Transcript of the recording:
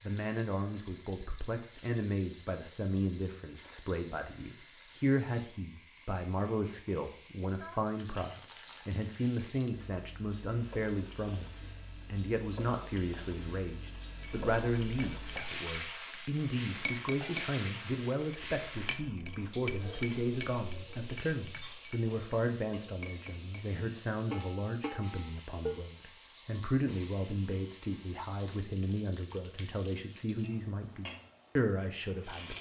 The man-at-arms was both perplexed and amazed by the semi-indifference displayed by the youth. Here had he, by marvellous skill, won a fine prize, and had seen the same snatched most unfairly from him, and yet was not furiously enraged, but rather amused, as it were. "Indeed, his gracious highness did well expect to see you before him 3 days agone, at the tourney." When they were far advanced on their journey, they heard sounds of a large company upon the road, and prudently Robin bade Stuteley hide with him in the undergrowth until they should see who these might be. "Sure I should have had the